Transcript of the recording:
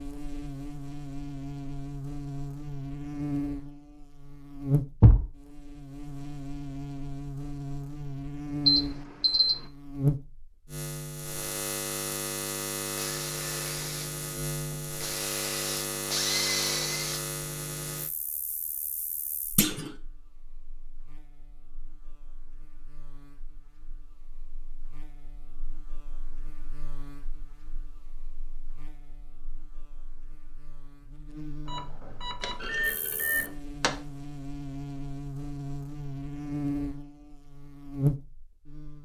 (no speech)